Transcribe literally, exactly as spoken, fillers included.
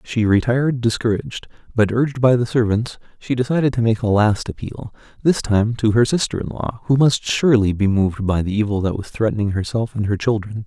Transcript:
She retired discouraged, but urged by the servants, she decided to make a last appeal, this time to her sister-in-law, who must surely be moved by the evil that was threatening herself and her children.